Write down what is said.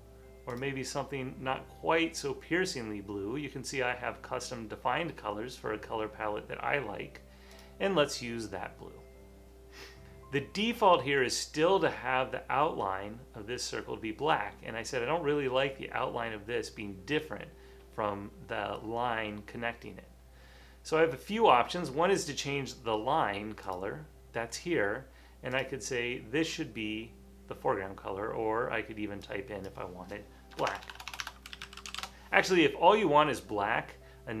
or maybe something not quite so piercingly blue. You can see I have custom defined colors for a color palette that I like, and let's use that blue. The default here is still to have the outline of this circle to be black, and I said I don't really like the outline of this being different from the line connecting it. So I have a few options. One is to change the line color, that's here, and I could say this should be the foreground color, or I could even type in if I wanted black. Actually, if all you want is black, a